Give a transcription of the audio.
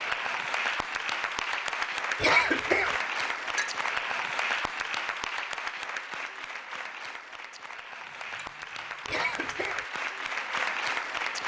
(no speech)